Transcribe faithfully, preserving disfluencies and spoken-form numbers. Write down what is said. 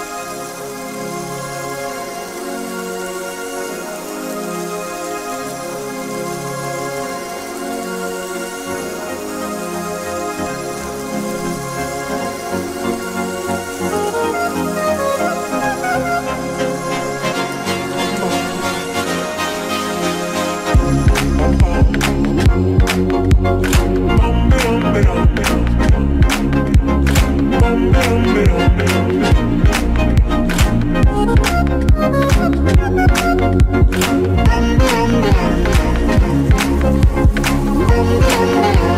(no speech)